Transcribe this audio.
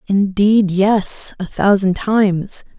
Indeed, yes, 1,000 times.